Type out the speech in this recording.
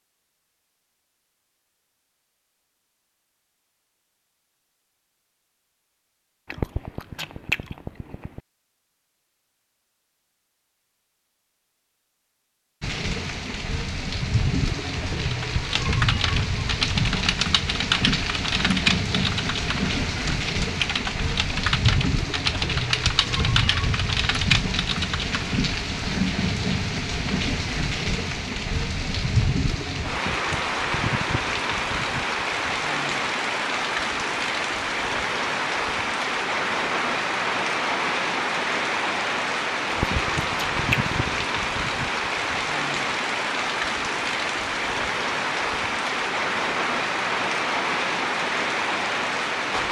(no speech)